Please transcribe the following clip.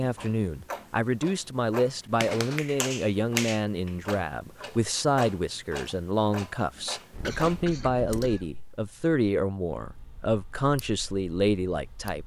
Afternoon, I reduced my list by eliminating a young man in drab, with side whiskers and long cuffs, accompanied by a lady of 30 or more, of consciously ladylike type.